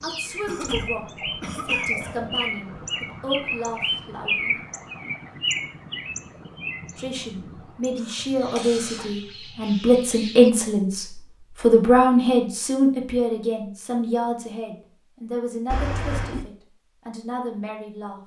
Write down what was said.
I'll swim to the rock, said to his companion, but Oak laughed loudly. Trisham made in sheer audacity and blitz in insolence, for the brown head soon appeared again some yards ahead, and there was another twist of it, and another merry laugh.